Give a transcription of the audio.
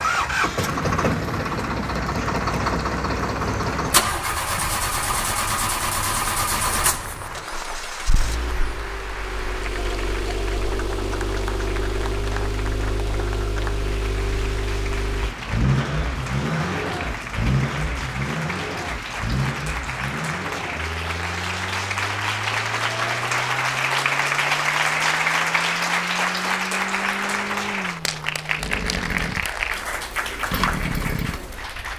(no speech)